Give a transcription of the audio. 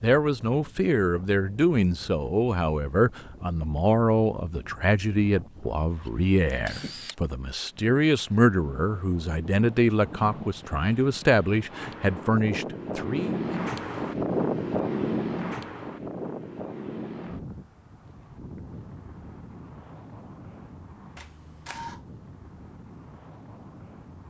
There was no fear of their doing so, however, on the morrow of the tragedy at Poivriere, for the mysterious murderer whose identity Lecoq was trying to establish had furnished 3.